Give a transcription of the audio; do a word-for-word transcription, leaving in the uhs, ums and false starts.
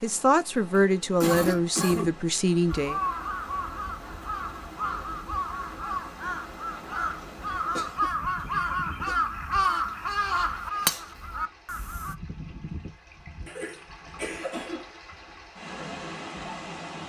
His thoughts reverted to a letter received the preceding day.